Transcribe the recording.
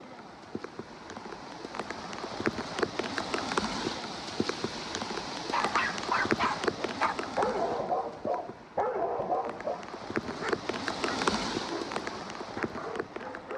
(no speech)